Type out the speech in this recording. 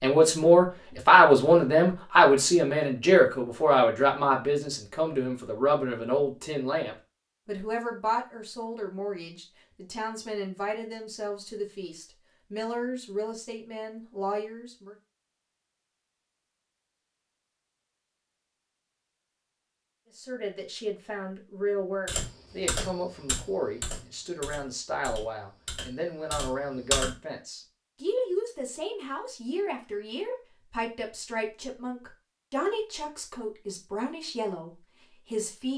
And what's more, if I was one of them, I would see a man in Jericho before I would drop my business and come to him for the rubbing of an old tin lamp. But whoever bought or sold or mortgaged, the townsmen invited themselves to the feast. Millers, real estate men, lawyers, asserted that she had found real work. They had come up from the quarry and stood around the stile a while, and then went on around the garden fence. "Do you use the same house year after year?" piped up Striped Chipmunk. "Johnny Chuck's coat is brownish yellow. His feet